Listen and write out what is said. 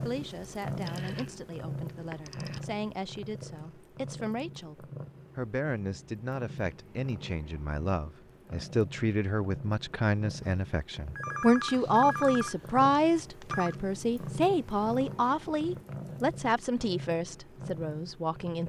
Felicia sat down and instantly opened the letter, saying as she did so, "It's from Rachel." Her barrenness did not affect any change in my love. I still treated her with much kindness and affection. "Weren't you awfully surprised?" cried Percy. "Say, Polly, awfully." "Let's have some tea first," said Rose, walking into